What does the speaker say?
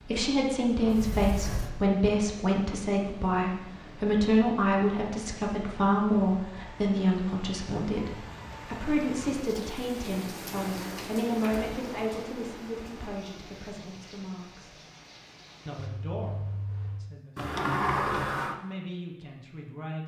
If she had seen Dan's face when Bess went to say goodbye, her maternal eye would have discovered far more than the unconscious girl did. A prudent sister detained him, and in a moment he was able to listen with composure to the President's remarks. Knock at the door, said the Maybe you can't read right.